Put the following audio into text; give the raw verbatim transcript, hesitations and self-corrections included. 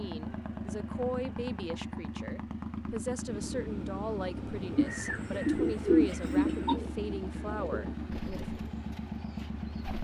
is a coy, babyish creature, possessed of a certain doll-like prettiness, but at twenty-three is a rapidly fading flower,